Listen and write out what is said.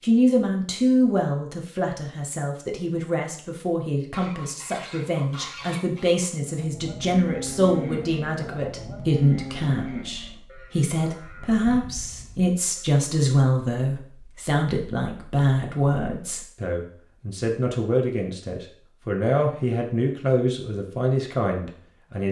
She knew the man too well to flatter herself that he would rest before he had compassed such revenge as the baseness of his degenerate soul would deem adequate. "Didn't catch," he said. "Perhaps it's just as well, though. Sounded like bad words." No, and said not a word against it, for now he had new clothes of the finest kind,